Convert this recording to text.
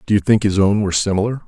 Do you think his own were similar?